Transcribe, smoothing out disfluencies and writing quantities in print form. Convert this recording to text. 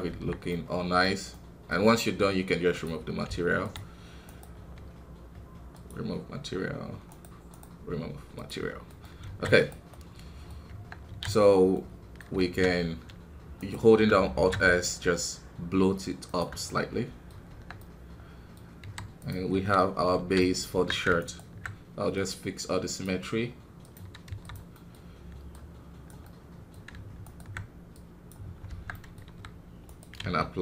it looking all nice. And once you're done, you can just remove the material. Remove material. Remove material. Okay. So we can, holding down Alt S, just bloat it up slightly. And we have our base for the shirt. I'll just fix all the symmetry. And apply